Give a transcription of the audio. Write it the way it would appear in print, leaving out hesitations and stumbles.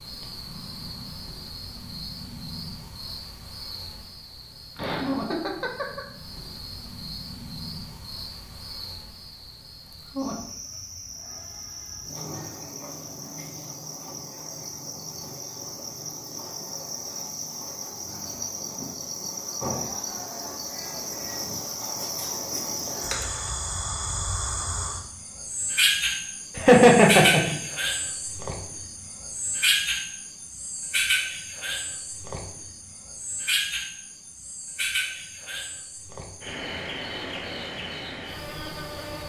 (no speech)